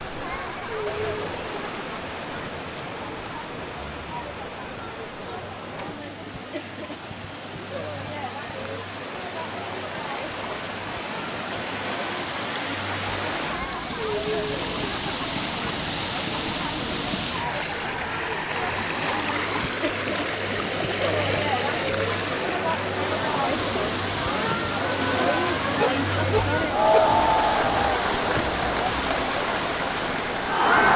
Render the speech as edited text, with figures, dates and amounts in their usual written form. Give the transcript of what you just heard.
(no speech)